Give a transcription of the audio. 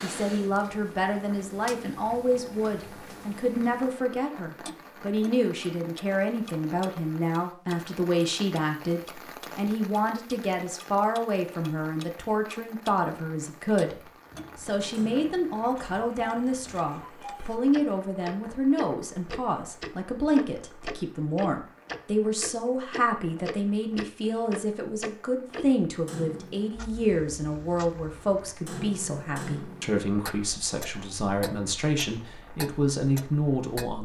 He said he loved her better than his life and always would, and could never forget her. But he knew she didn't care anything about him now, after the way she'd acted, and he wanted to get as far away from her and the torturing thought of her as he could. So she made them all cuddle down in the straw, pulling it over them with her nose and paws, like a blanket, to keep them warm. They were so happy that they made me feel as if it was a good thing to have lived 80 years in a world where folks could be so happy. After an increase of sexual desire at menstruation, it was an ignored or